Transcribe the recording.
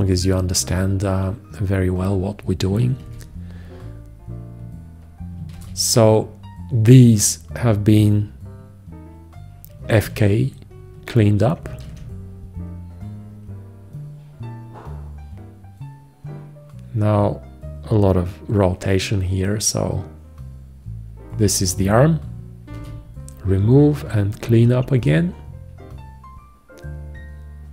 as you understand very well what we're doing. So these have been FK cleaned up. Now a lot of rotation here, so this is the arm. Remove and clean up again.